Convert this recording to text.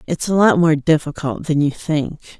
It's a lot more difficult than you think.